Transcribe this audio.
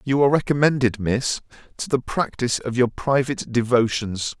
You are recommended, miss, to the practice of your private devotions.